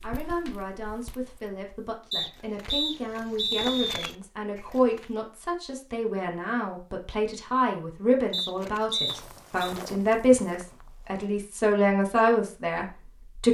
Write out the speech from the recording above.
I remember I danced with Philip the butler in a pink gown with yellow ribbons and a coif not such as they wear now, but plaited high with ribbons all about it. Found it in their business, at least so long as I was there,